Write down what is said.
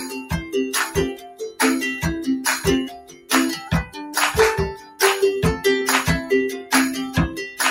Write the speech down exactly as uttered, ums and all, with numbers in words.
(no speech)